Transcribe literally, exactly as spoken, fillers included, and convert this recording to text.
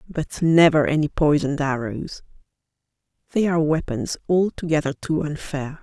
but never any poisoned arrows. They are weapons altogether too unfair.